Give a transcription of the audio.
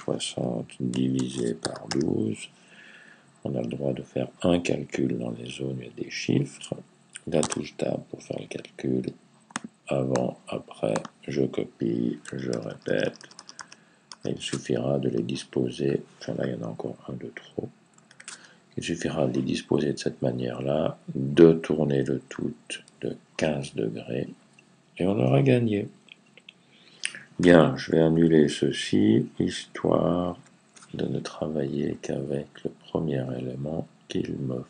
60 divisé par 12. On a le droit de faire un calcul dans les zones où il y a des chiffres. La touche Tab pour faire le calcul. Avant, après, je copie, je répète. Et il suffira de les disposer. Enfin là, il y en a encore un de trop. Il suffira de les disposer de cette manière-là, de tourner le tout de 15 degrés. Et on aura gagné. Bien, je vais annuler ceci, histoire de ne travailler qu'avec le premier élément qu'il me